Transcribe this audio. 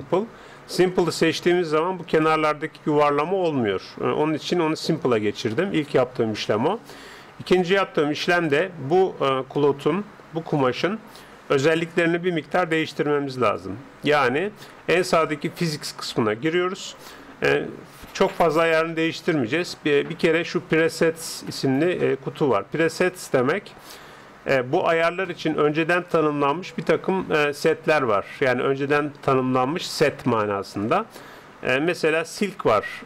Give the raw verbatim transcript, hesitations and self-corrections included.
Simple. Simple'ı seçtiğimiz zaman bu kenarlardaki yuvarlama olmuyor. Onun için onu Simple'a geçirdim. İlk yaptığım işlem o. İkinci yaptığım işlem de bu klotun, bu kumaşın özelliklerini bir miktar değiştirmemiz lazım. Yani en sağdaki Physics kısmına giriyoruz. Çok fazla ayarını değiştirmeyeceğiz. Bir kere şu Presets isimli kutu var. Presets demek bu ayarlar için önceden tanımlanmış bir takım setler var. Yani önceden tanımlanmış set manasında. Mesela Silk var.